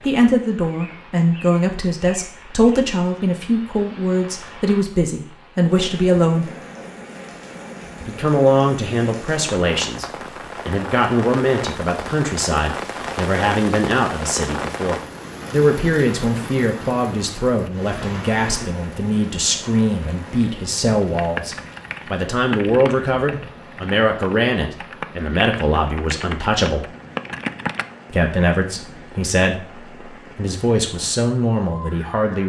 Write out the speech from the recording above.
He entered the door and, going up to his desk, told the child in a few cold words that he was busy and wished to be alone. He'd come along to handle press relations and had gotten romantic about the countryside, never having been out of a city before. There were periods when fear clogged his throat and left him gasping with the need to scream and beat his cell walls. By the time the world recovered, America ran it, and the medical lobby was untouchable. "Captain Everts," he said, and his voice was so normal that he hardly